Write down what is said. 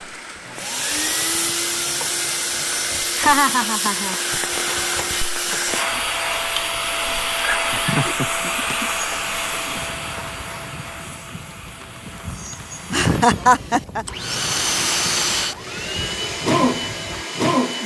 (no speech)